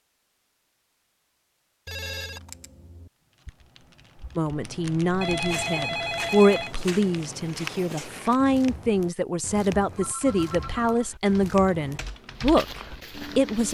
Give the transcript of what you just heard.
Moment he nodded his head, for it pleased him to hear the fine things that were said about the city, the palace, and the garden. Look, it was